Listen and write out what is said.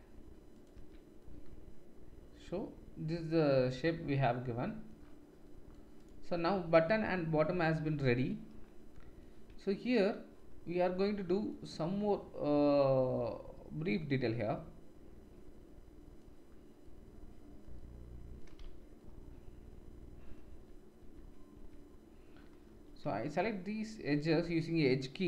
So this is the shape we have given. So now button and bottom has been ready. So here we are going to do some more brief detail here. So I select these edges using a edge key.